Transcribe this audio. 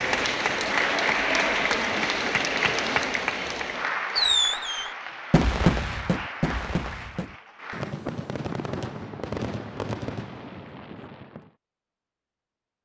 (no speech)